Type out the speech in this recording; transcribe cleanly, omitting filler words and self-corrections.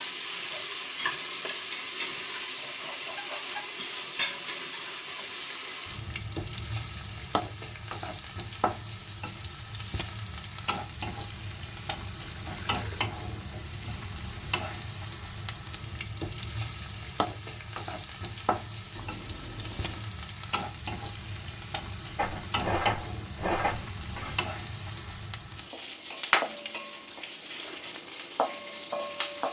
(no speech)